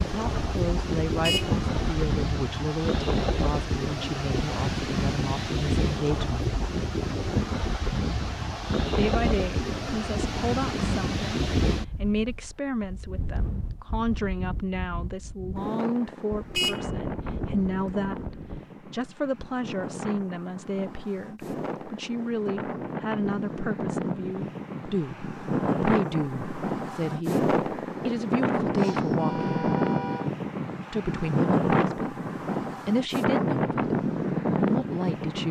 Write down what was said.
They ride across the field over which little Atoka paused when she made her offer to let him off in his engagement. Day by day, the princess pulled out some of them and made experiments with them, conjuring up now this longed-for person and now that, just for the pleasure of seeing them as they appeared. But she really had another purpose in view. "Do, pray do," said he. "It is a beautiful day for walking." To between him and Crosby. And if she did know of it, in what light did she